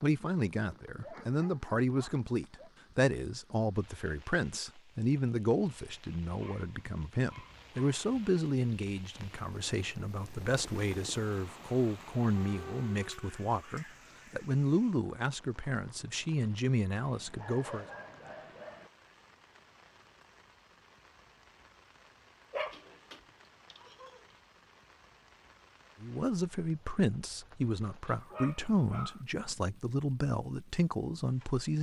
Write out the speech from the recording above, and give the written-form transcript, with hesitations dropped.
But he finally got there, and then the party was complete. That is, all but the fairy prince, and even the goldfish didn't know what had become of him. They were so busily engaged in conversation about the best way to serve cold cornmeal mixed with water that when Lulu asked her parents if she and Jimmy and Alice could go for it, he was a fairy prince, he was not proud, he toned just like the little bell that tinkles on Pussy's